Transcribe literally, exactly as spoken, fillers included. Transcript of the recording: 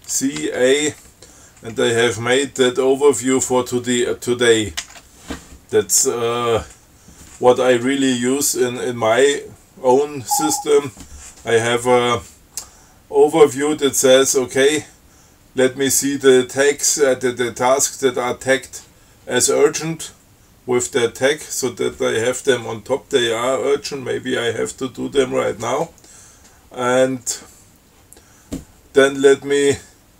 C A, and I have made that overview for today. today. That's uh, what I really use in, in my own system. I have a overview that says, okay, let me see the tags, uh, the, the tasks that are tagged as urgent with that tag, so that I have them on top. They are urgent, maybe I have to do them right now. And then let me